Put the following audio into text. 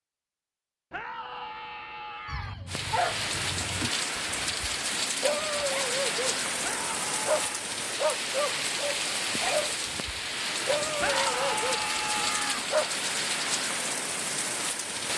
(no speech)